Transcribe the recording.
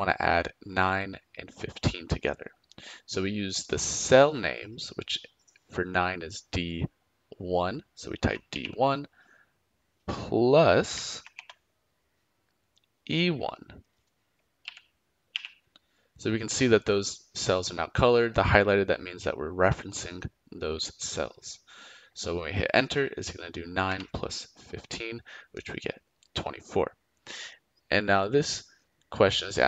want to add 9 and 15 together. So we use the cell names, which for 9 is D1. So we type D1 plus E1. So we can see that those cells are now colored. The highlighted, that means that we're referencing those cells. So when we hit enter, it's going to do 9 plus 15, which we get 24. And now this question is